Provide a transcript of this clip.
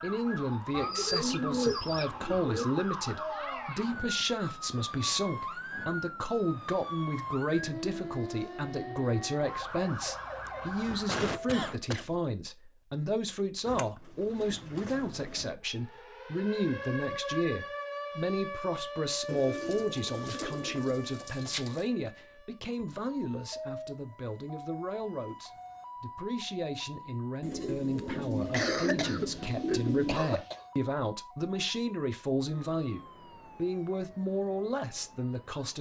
In England, the accessible supply of coal is limited. Deeper shafts must be sunk, and the coal gotten with greater difficulty and at greater expense. He uses the fruit that he finds, and those fruits are, almost without exception, renewed the next year. Many prosperous small forges on the country roads of Pennsylvania became valueless after the building of the railroads. Depreciation in rent-earning power of agents kept in repair. Give out, the machinery falls in value, being worth more or less than the cost